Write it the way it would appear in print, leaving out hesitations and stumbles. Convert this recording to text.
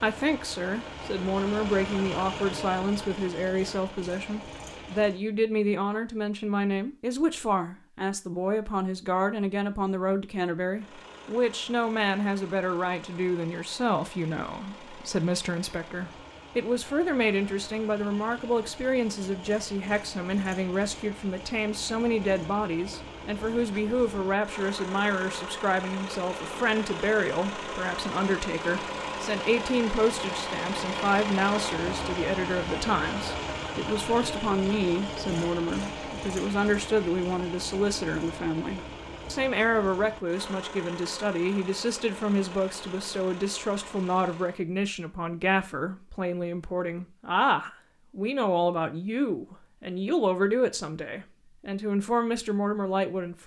"I think, sir," said Mortimer, breaking the awkward silence with his airy self-possession, "that you did me the honour to mention my name." "Is which far?" asked the boy, upon his guard, and again upon the road to Canterbury. "Which no man has a better right to do than yourself, you know," said Mr. Inspector. It was further made interesting by the remarkable experiences of Jessie Hexam in having rescued from the Thames so many dead bodies, and for whose behoof a rapturous admirer subscribing himself a friend to burial, perhaps an undertaker, sent 18 postage stamps and 5 nausers to the editor of the Times. "It was forced upon me," said Mortimer, "because it was understood that we wanted a solicitor in the family." The same air of a recluse, much given to study, he desisted from his books to bestow a distrustful nod of recognition upon Gaffer, plainly importing, "Ah, we know all about you, and you'll overdo it some day," and to inform Mr. Mortimer Lightwood and